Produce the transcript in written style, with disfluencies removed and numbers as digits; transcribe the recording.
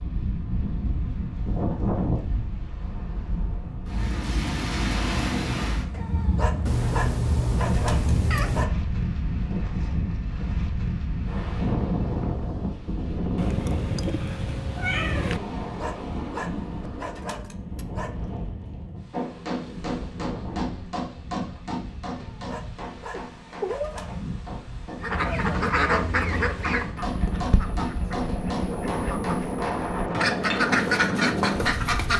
(no speech)